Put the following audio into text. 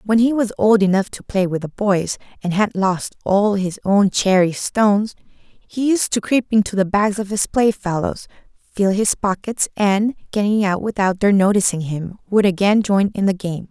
When he was old enough to play with the boys and had lost all his own cherry stones, he used to creep into the bags of his playfellows, fill his pockets, and, getting out without their noticing him, would again join in the game.